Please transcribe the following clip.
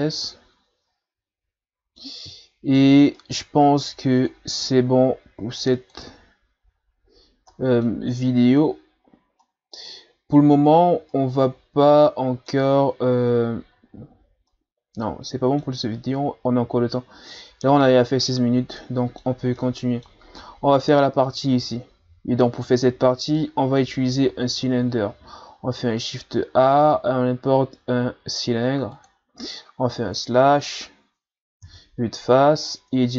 Et je pense que c'est bon pour cette vidéo. Pour le moment, on va pas encore... Non, c'est pas bon pour cette vidéo, on a encore le temps. Là, on a fait 16 minutes, donc on peut continuer. On va faire la partie ici. Et donc, pour faire cette partie, on va utiliser un cylindre. On fait un Shift A, on importe un cylindre. On fait un slash, vue de face, et